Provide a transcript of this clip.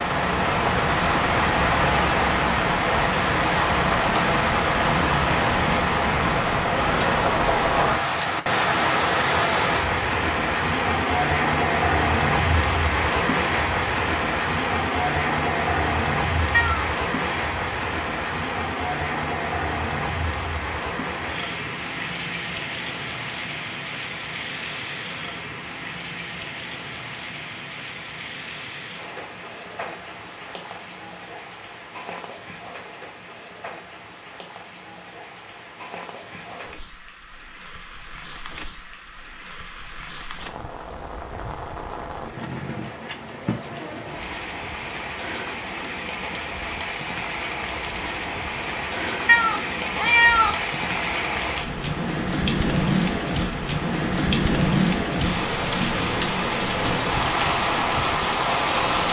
(no speech)